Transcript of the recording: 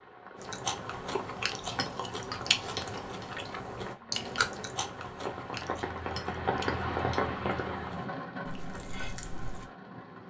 (no speech)